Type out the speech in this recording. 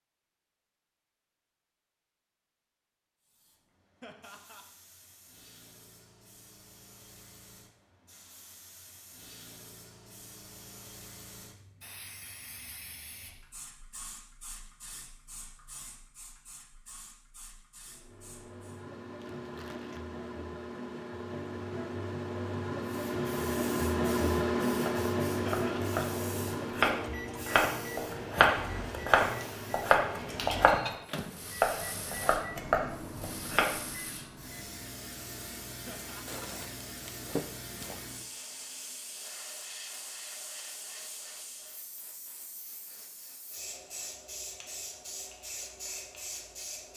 (no speech)